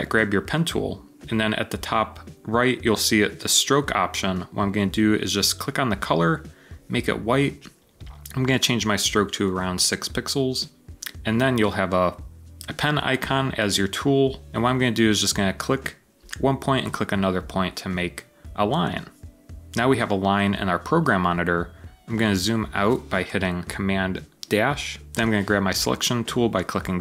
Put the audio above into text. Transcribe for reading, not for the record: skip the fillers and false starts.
grab your pen tool, and then at the top right, you'll see the stroke option. What I'm gonna do is just click on the color, make it white. I'm gonna change my stroke to around 6 pixels. And then you'll have a pen icon as your tool. And what I'm gonna do is just gonna click one point and click another point to make a line. Now we have a line in our program monitor. I'm gonna zoom out by hitting Command-, then I'm gonna grab my selection tool by clicking